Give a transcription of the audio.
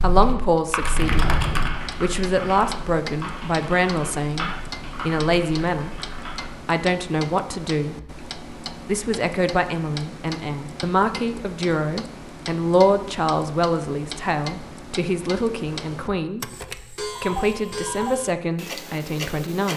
A long pause succeeded, which was at last broken by Branwell saying, in a lazy manner, "I don't know what to do." This was echoed by Emily and Anne. The Marquis of Douro and Lord Charles Wellesley's tale to his little king and queen, completed December 2nd, 1829.